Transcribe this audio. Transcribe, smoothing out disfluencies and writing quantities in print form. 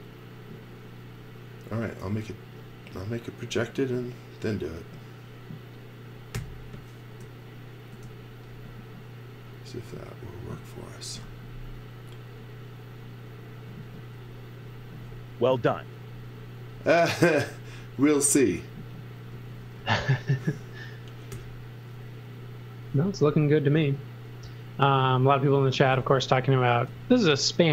All right, I'll make it projected and then do it. See if that will work for us. Well done. We'll see. No, it's looking good to me. A lot of people in the chat, of course, talking about this is a spam